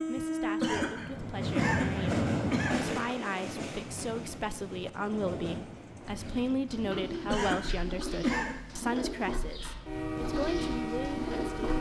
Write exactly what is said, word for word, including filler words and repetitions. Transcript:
Missus Dashwood looked with pleasure at her neighbor, whose fine eyes were fixed so expressively on Willoughby, as plainly denoted how well she understood her son's caresses. It's going to be really good.